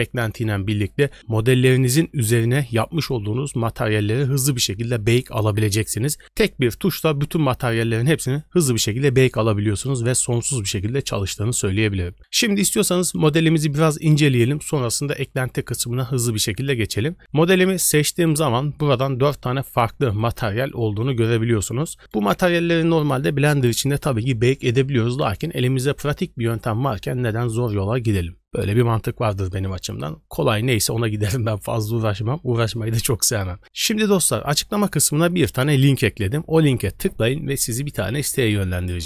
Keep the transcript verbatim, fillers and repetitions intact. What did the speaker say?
eklentiyle birlikte modellerinizin üzerine yapmış olduğunuz materyalleri hızlı bir şekilde bake alabileceksiniz. Tek bir tuşla bütün materyallerin hepsini hızlı bir şekilde bake alabiliyorsunuz ve sonsuz bir şekilde çalıştığını söyleyebilirim. Şimdi istiyorsanız modelimizi biraz inceleyelim. Sonrasında eklenti kısmına hızlı bir şekilde geçelim. Modelimi seçtiğim zaman buradan dört tane farklı materyal olduğunu görebiliyorsunuz. Bu materyalleri normalde Blender içinde tabii ki bake edebiliyoruz. Lakin elimizde pratik bir yöntem varken neden zor yola gidelim? Böyle bir mantık vardır benim açımdan. Kolay neyse ona giderim, ben fazla uğraşmam. Uğraşmayı da çok sevmem. Şimdi dostlar, açıklama kısmına bir tane link ekledim. O linke tıklayın ve sizi bir tane siteye yönlendireceğim.